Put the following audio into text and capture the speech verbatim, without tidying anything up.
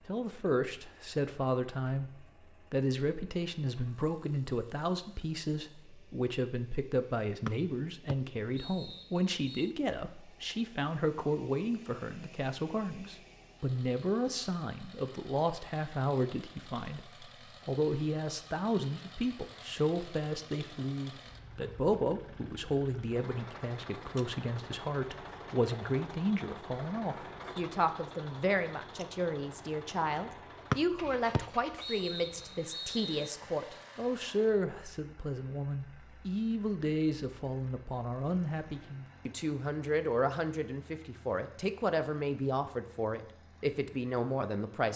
"Tell the first," said Father Time, "that his reputation has been broken into a thousand pieces, which have been picked up by his neighbours and carried home. When she did get up, she found her court waiting for her in the castle gardens; but never a sign of the lost half hour did he find, although he asked thousands of people. So fast they flew, that Bobo, who was holding the ebony casket close against his heart, was in great danger of falling off." "You talk of them very much at your ease, dear child, you who are left quite free amidst this tedious court." "Oh, sir," said the pleasant woman, "evil days have fallen upon our unhappy king." "Two hundred or a hundred and fifty for it, take whatever may be offered for it, if it be no more than the price